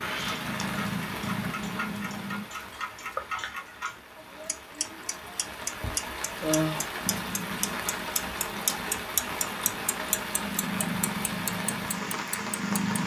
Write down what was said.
(no speech)